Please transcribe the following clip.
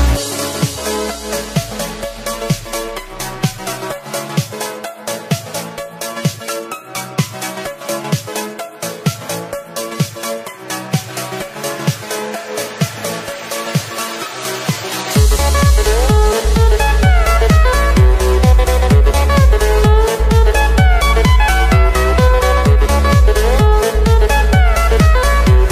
(no speech)